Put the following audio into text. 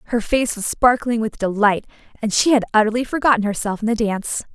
Her face was sparkling with delight, and she had utterly forgotten herself in the dance.